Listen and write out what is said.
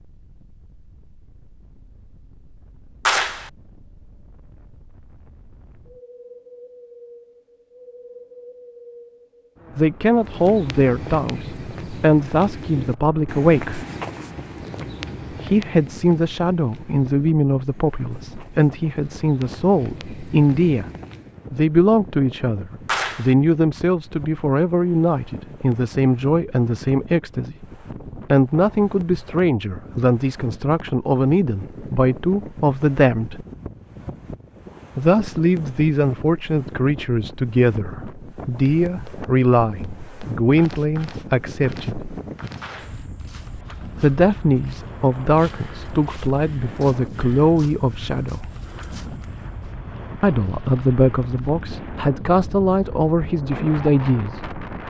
They cannot hold their tongues, and thus keep the public awake. He had seen the shadow in the women of the populace, and he had seen the soul in Dea. They belonged to each other. They knew themselves to be forever united in the same joy and the same ecstasy. And nothing could be stranger than this construction of an Eden by two of the damned. Thus lived these unfortunate creatures together, Dea relying, Gwynplaine accepting. The Daphnes of darkness took flight before the Chloe of shadow. Idol at the back of the box had cast a light over his diffused ideas.